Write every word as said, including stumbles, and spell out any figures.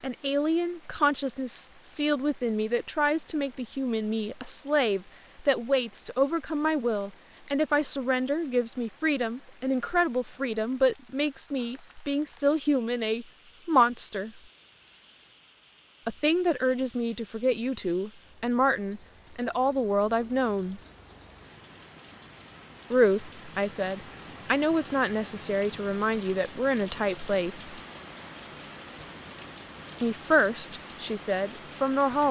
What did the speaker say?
An alien consciousness sealed within me that tries to make the human me a slave that waits to overcome my will, and if I surrender gives me freedom, an incredible freedom, but makes me, being still human, a monster. A thing that urges me to forget you two, and Martin, and all the world I've known. "Ruth," I said, "I know it's not necessary to remind you that we're in a tight place." "Me first," she said, "from Norhala.